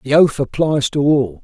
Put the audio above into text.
The oath applies to all.